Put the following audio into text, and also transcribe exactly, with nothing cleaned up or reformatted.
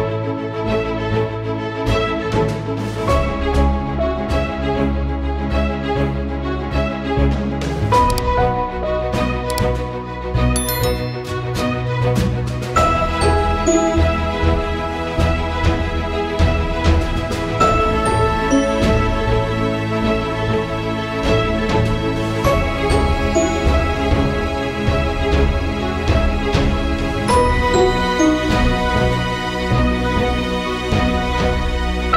(no speech)